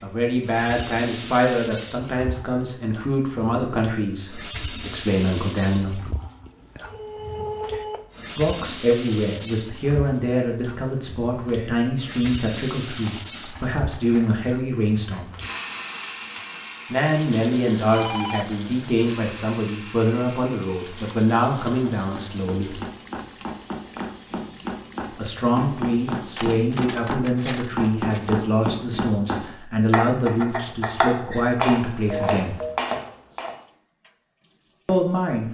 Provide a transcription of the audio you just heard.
a very bad kind of spider that sometimes comes in food from other countries, explained Uncle Daniel. Rocks everywhere, with here and there a discovered spot where tiny streams had trickled through, perhaps during a heavy rainstorm. Nan, Nellie, and Dorothy had been detained by somebody further up on the road, but were now coming down slowly. A strong breeze, swaying the upper limbs of the tree, had dislodged the stones and allowed the roots to slip quietly into place again. All mine,